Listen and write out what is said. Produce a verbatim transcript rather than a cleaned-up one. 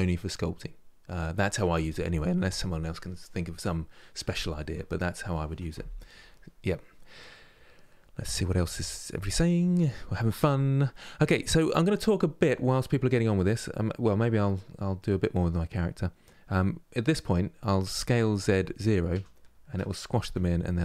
only for sculpting. Uh, that's how I use it anyway, unless someone else can think of some special idea, but that's how I would use it. Yep. Let's see what else is everybody saying. We're having fun. Okay, so I'm going to talk a bit whilst people are getting on with this. Um, well, maybe I'll I'll do a bit more with my character. Um, at this point, I'll scale Z zero, and it will squash them in, and then